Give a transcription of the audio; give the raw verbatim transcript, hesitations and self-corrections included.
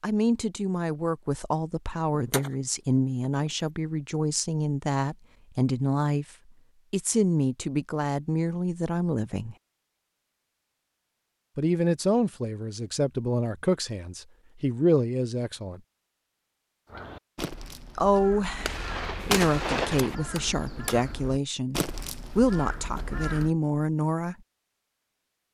I mean to do my work with all the power there is in me, and I shall be rejoicing in that and in life. It's in me to be glad merely that I'm living. But even its own flavor is acceptable in our cook's hands. He really is excellent. Oh, interrupted Kate with a sharp ejaculation. We'll not talk of it any more, Nora.